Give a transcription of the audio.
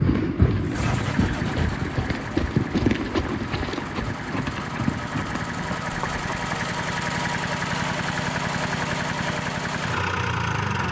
(no speech)